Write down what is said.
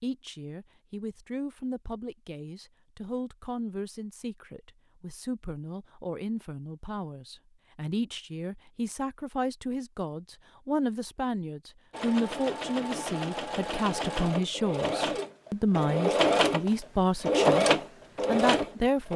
Each year he withdrew from the public gaze to hold converse in secret with supernal or infernal powers. And each year he sacrificed to his gods one of the Spaniards whom the fortune of the sea had cast upon his shores, the mines of East Barsetshire, and that therefore